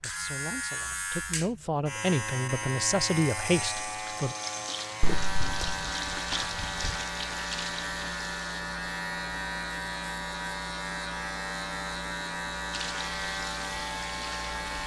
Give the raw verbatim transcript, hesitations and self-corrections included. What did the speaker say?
But Sir Launcelot took no thought of anything but the necessity of haste, for